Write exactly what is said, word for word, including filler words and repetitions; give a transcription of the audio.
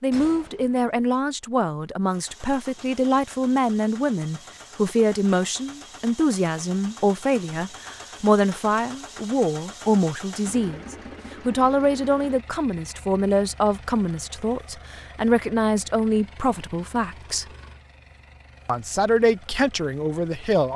They moved in their enlarged world amongst perfectly delightful men and women who feared emotion, enthusiasm, or failure more than fire, war, or mortal disease, who tolerated only the commonest formulas of commonest thought and recognized only profitable facts. On Saturday, cantering over the hill